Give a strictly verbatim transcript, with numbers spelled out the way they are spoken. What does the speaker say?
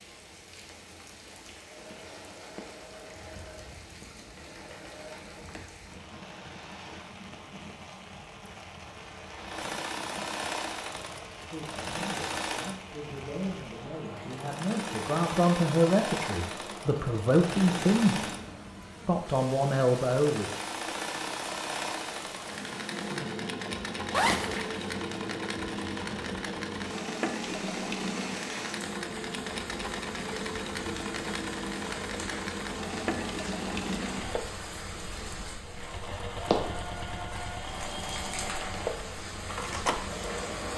Grabbed onto her repertory, the provoking thing, propped on one elbow with